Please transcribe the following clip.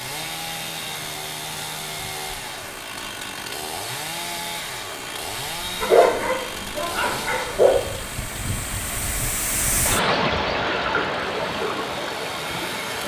(no speech)